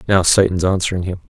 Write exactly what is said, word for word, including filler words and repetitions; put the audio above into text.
Now Satan's answering him.